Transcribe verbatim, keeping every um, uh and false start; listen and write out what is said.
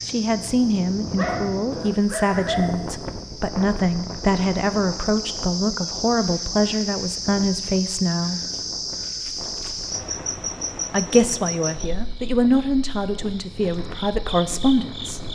She had seen him in cruel, even savage moods, but nothing that had ever approached the look of horrible pleasure that was on his face now. I guess why you are here, that you are not entitled to interfere with private correspondence.